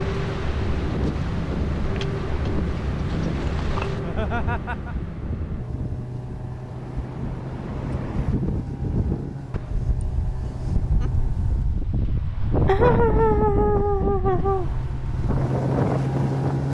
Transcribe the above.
(no speech)